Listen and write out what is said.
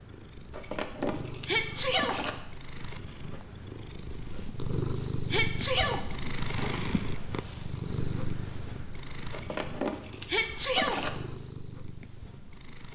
(no speech)